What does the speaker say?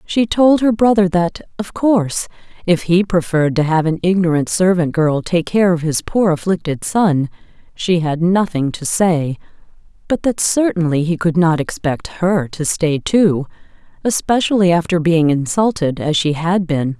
She told her brother that, of course, if he preferred to have an ignorant servant girl take care of his poor afflicted son, she had nothing to say, but that certainly he could not expect her to stay too, especially after being insulted as she had been.